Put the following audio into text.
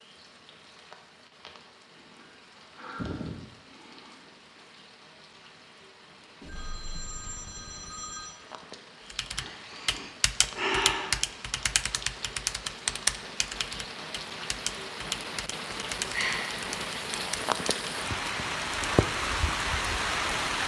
(no speech)